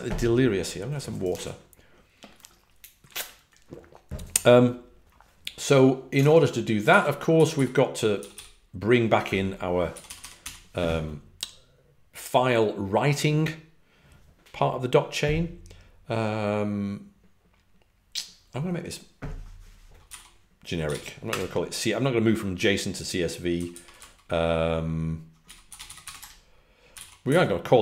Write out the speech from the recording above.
delirious here. I'm going to have some water. So in order to do that, of course, we've got to bring back in our file writing part of the dot chain. I'm going to make this generic. I'm not going to call it C. I'm not going to move from JSON to CSV. We are going to call